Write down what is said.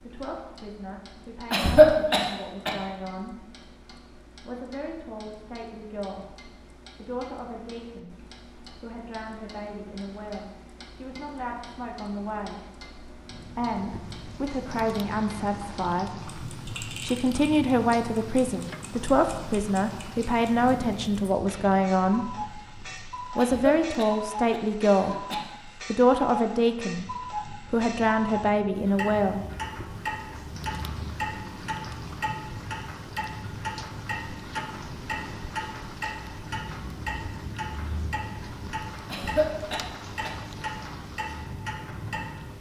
The 12th prisoner, who paid no attention to what was going on, was a very tall, stately girl, the daughter of a deacon, who had drowned her baby in a well. She was not allowed to smoke on the way, and, with her craving unsatisfied, she continued her way to the prison. The 12th prisoner, who paid no attention to what was going on, was a very tall, stately girl, the daughter of a deacon, who had drowned her baby in a well.